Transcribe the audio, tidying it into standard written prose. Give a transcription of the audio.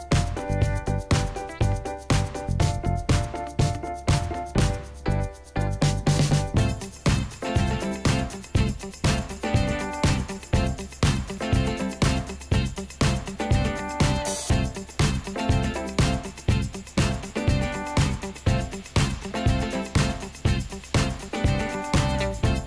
(no speech)